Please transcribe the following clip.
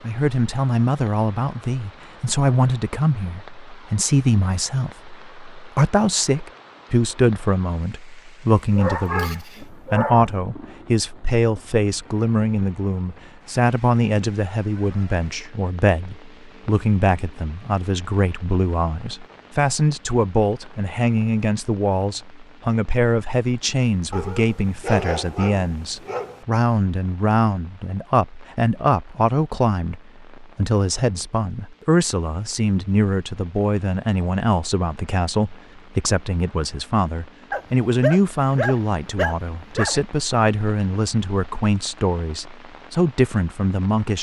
I heard him tell my mother all about thee, and so I wanted to come here, and see thee myself. Art thou sick?" Hugh stood for a moment, looking into the room, and Otto, his pale face glimmering in the gloom, sat upon the edge of the heavy wooden bench, or bed, looking back at them out of his great blue eyes. Fastened to a bolt and hanging against the walls hung a pair of heavy chains with gaping fetters at the ends. Round and up Otto climbed, until his head spun. Ursula seemed nearer to the boy than anyone else about the castle, excepting it was his father, and it was a newfound delight to Otto to sit beside her and listen to her quaint stories, so different from the monkish